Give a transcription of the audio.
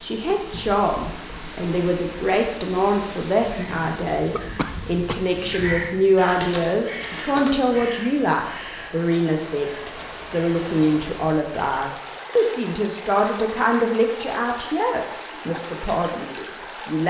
She had charm, and there was a great demand for that nowadays in connection with new ideas. I can't tell what you like, Verena said, still looking into Olive's eyes. You seem to have started a kind of lecture out here, Mr. Pardee said. You